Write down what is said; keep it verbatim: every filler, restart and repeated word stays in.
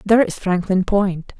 There is Franklin Point.